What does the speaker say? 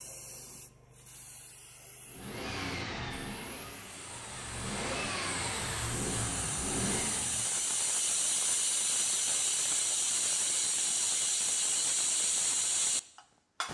(no speech)